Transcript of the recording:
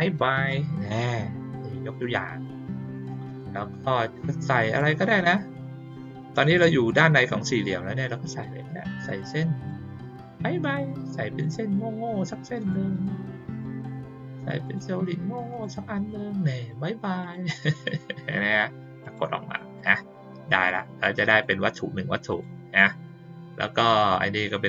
บายแน่ยกตัวอย่างแล้วก็ใส่อะไรก็ได้นะตอนนี้เราอยู่ด้านในของสี่เหลี่ยมแล้วเนี่ยเราก็ใส่เลยนะใส่เส้นบายใส่เป็นเส้นโง่ๆสักเส้นหนึ่งใส่เป็นเซลล์ลินโง่สักอันหนึ่งเนี่ยบายนะกดออกมานะได้ละเราจะได้เป็นวัตถุ1วัตถุนะแล้วก็ไอ้นี่ก็เป็น